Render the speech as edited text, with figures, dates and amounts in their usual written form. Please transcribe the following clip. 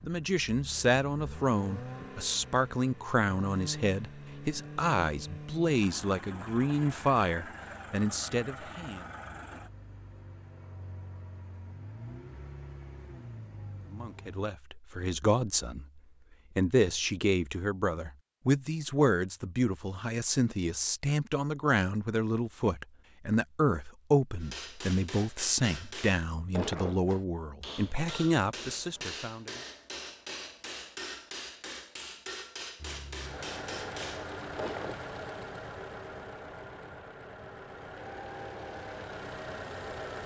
The magician sat on a throne, a sparkling crown on his head. His eyes blazed like a green fire, and instead of hands, the monk had left for his godson, and this she gave to her brother. With these words the beautiful Hyacinthia stamped on the ground with her little foot, and the earth opened, and they both sank down into the lower world. In packing up, the sister found it.